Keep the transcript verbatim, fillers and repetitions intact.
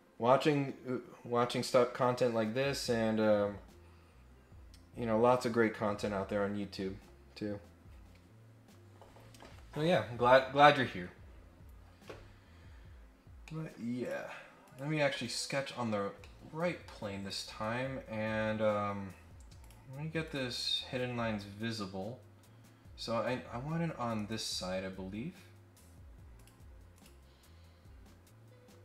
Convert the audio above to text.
watching watching stuff content like this, and um, you know, lots of great content out there on YouTube too. So yeah, I'm glad glad you're here. But yeah, let me actually sketch on the right plane this time, and um, let me get this hidden lines visible. So I, I want it on this side, I believe.